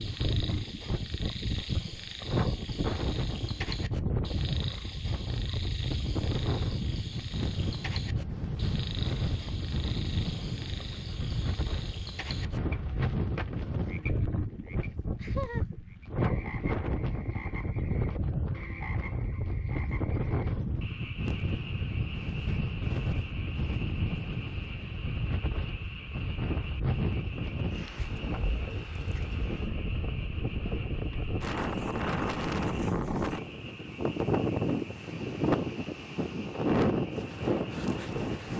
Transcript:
(no speech)